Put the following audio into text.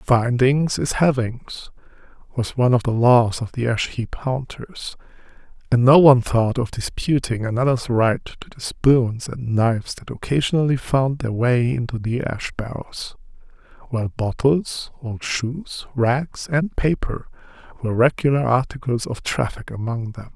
Findings is havings was one of the laws of the ash-heap haunters, and no one thought of disputing another's right to the spoons and knives that occasionally found their way into the ash barrels, while bottles, old shoes, rags, and paper were regular articles of traffic among them.